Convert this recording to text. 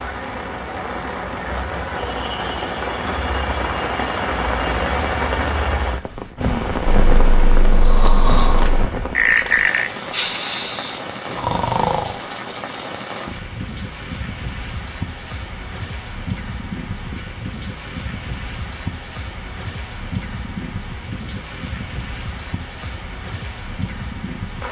(no speech)